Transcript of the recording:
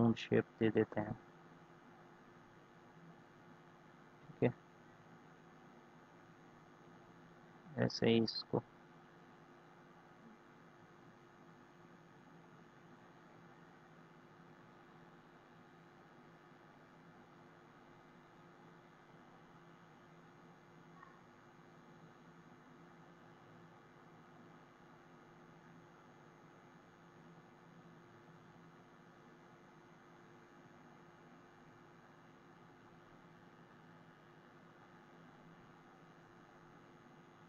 Round shape दे देते हैं। ठीक है, ऐसे ही इसको